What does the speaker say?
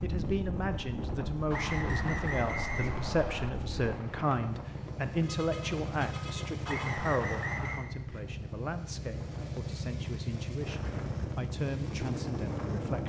It has been imagined that emotion is nothing else than a perception of a certain kind, an intellectual act strictly comparable to the contemplation of a landscape or to sensuous intuition. I term transcendental reflection.